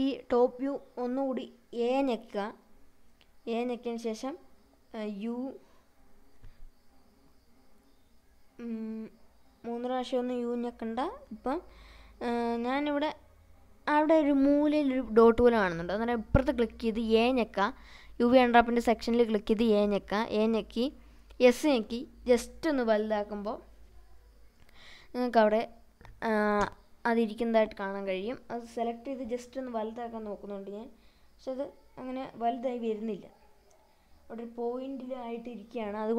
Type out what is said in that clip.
ഈ top view ഒന്നുകൂടി A ഞെക്കുക. A ഞെക്കിയതിന് ശേഷം യു 3 പ്രാവശ്യമൊന്നും യു ഞെക്കണ്ട. ഇപ്പം ഞാനിവിടെ അവിടെ ഒരു മൂലയിലൊരു ഡോട്ട് പോലെ കാണുന്നുണ്ട്. അന്നേരം ഇപ്പുറത്ത് ക്ലിക്ക് ചെയ്ത് എ ഞെക്കുക. UV അൺറാപ്പിൻ്റെ സെക്ഷനിൽ ക്ലിക്ക് ചെയ്ത് എ ഞെക്കുക. എ ഞെക്കി എസ് ഞെക്കി ജസ്റ്റ് ഒന്ന് വലുതാക്കുമ്പോൾ നിങ്ങൾക്കവിടെ അതിരിക്കുന്നതായിട്ട് കാണാൻ കഴിയും. അത് സെലക്ട് ചെയ്ത് ജസ്റ്റ് ഒന്ന് വലുതാക്കാൻ നോക്കുന്നുണ്ട് ഞാൻ. പക്ഷെ അത് അങ്ങനെ വലുതായി വരുന്നില്ല. അവിടെ ഒരു പോയിന്റിലായിട്ട് ഇരിക്കുകയാണ്.